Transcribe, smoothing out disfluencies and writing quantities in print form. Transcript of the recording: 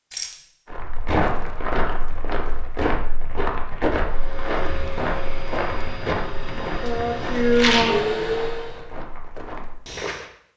2, 1.